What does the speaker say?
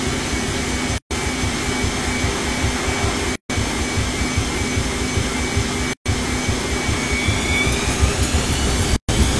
(no speech)